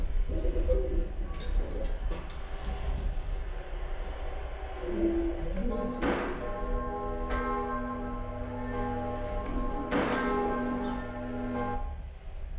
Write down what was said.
(no speech)